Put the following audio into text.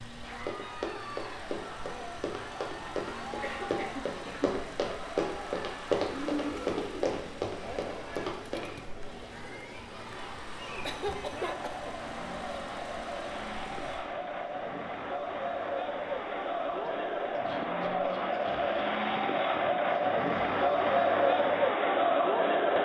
(no speech)